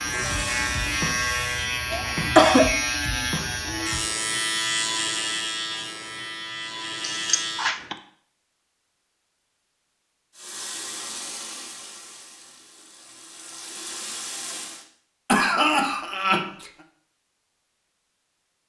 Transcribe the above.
(no speech)